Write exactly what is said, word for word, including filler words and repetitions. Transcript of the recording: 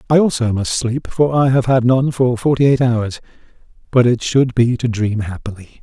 I also must sleep, for I have had none for forty-eight hours, but it should be to dream happily.